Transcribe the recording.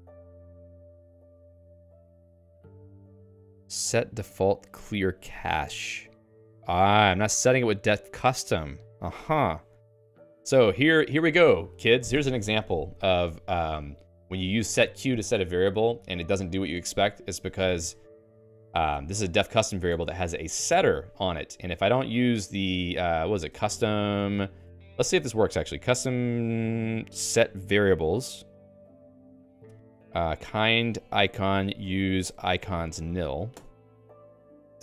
Set default clear cache. I'm not setting it with def custom. So here we go, kids. Here's an example of when you use setQ to set a variable and it doesn't do what you expect. It's because this is a def custom variable that has a setter on it. And if I don't use the, what is it, custom, let's see if this works actually. Custom set variables, kind icon, use icons nil.